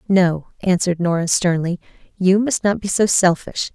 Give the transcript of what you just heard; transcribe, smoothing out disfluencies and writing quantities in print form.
"No," answered Nora sternly. "You must not be so selfish.